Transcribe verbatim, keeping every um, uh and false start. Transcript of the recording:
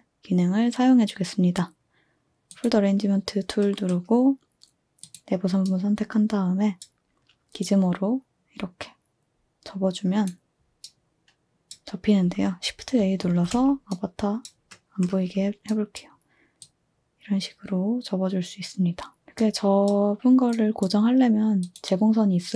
기능을 사용해 주겠습니다. 폴더 어레인지먼트 툴 누르고 내부 성분 선택한 다음에 기즈모로 이렇게 접어주면 접히는데요. 시프트 에이 눌러서 아바타 안 보이게 해볼게요. 이런 식으로 접어줄 수 있습니다. 이렇게 접은 거를 고정하려면 재봉선이 있어요.